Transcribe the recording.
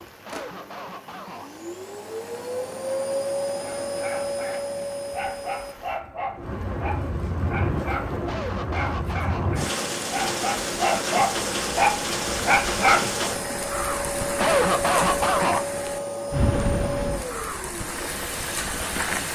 (no speech)